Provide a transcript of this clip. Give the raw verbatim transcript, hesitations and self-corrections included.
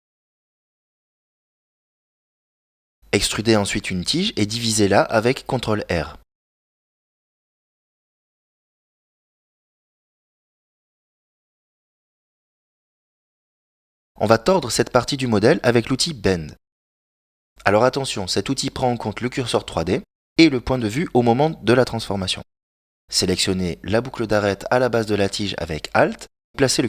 Extrudez ensuite une tige et divisez-la avec contrôle R. On va tordre cette partie du modèle avec l'outil Bend. Alors attention, cet outil prend en compte le curseur trois D et le point de vue au moment de la transformation. Sélectionnez la boucle d'arête à la base de la tige avec Alt, placez le